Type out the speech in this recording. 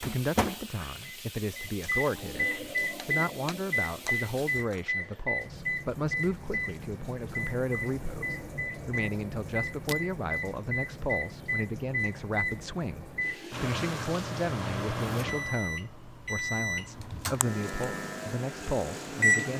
To conduct the baton, if it is to be authoritative, should not wander about through the whole duration of the pulse, but must move quickly to a point of comparative repose, remaining until just before the arrival of the next pulse, when it again makes a rapid swing, finishing coincidentally with the initial tone, or silence, of the next pulse, when it again